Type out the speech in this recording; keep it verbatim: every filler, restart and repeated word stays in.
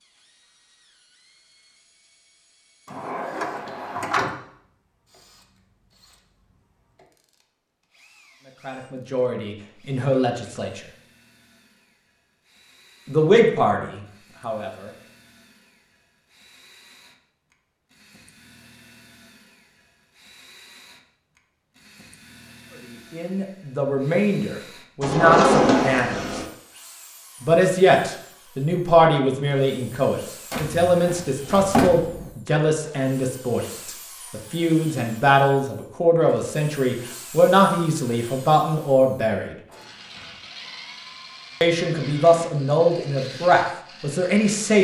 Democratic majority in her legislature. The Whig Party, however, in the remainder was not so unanimous. But as yet, the new party was merely inchoate, its elements distrustful, jealous, and discordant. The feuds and battles of a quarter of a century were not easily forgotten or buried. The nation could be thus annulled in a breath. Was there any say